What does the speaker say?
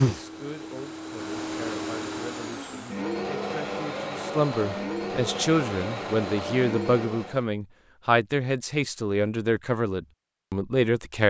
This good old porter terrifies the revolution and transports you to slumber, as children, when they hear the bugaboo coming, hide their heads hastily under their coverlet. A moment later the carriage